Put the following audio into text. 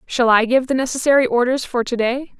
Shall I give the necessary orders for today?